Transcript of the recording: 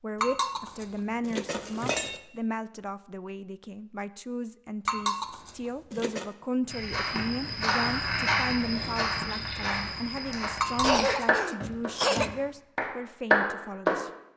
wherewith, after the manners of moths, they melted off the way they came, by twos and threes, till those of a contrary opinion began to find themselves left alone, and having a strong dislike to Jewish beggars, were fain to follow the